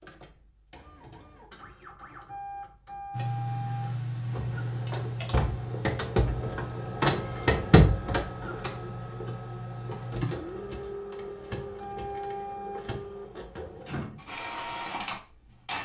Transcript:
(no speech)